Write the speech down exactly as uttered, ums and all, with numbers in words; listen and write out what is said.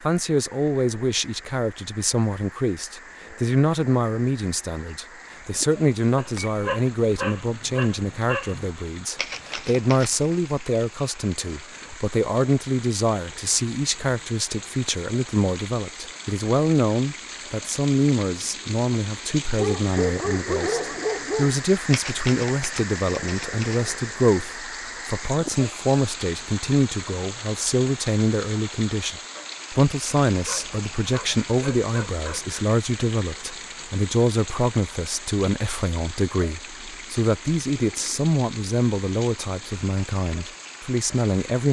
Fanciers always wish each character to be somewhat increased. They do not admire a medium standard. They certainly do not desire any great and abrupt change in the character of their breeds. They admire solely what they are accustomed to, but they ardently desire to see each characteristic feature a little more developed. It is well known that some lemurs normally have two pairs of mammary on the breast. There is a difference between arrested development and arrested growth, for parts in the former state continue to grow while still retaining their early condition. Frontal sinus, or the projection over the eyebrows, is largely developed, and the jaws are prognathous to an effrayant degree, so that these idiots somewhat resemble the lower types of mankind, fully smelling every